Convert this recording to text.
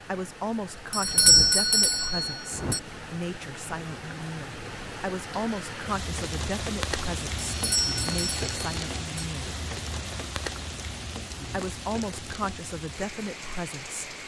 I was almost conscious of a definite presence. Nature silently near. I was almost conscious of a definite presence. Nature silently near. I was almost conscious of a definite presence.